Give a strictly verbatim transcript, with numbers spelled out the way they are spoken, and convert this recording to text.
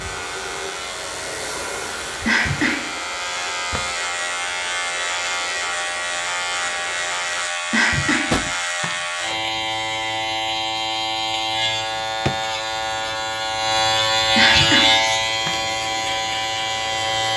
(no speech)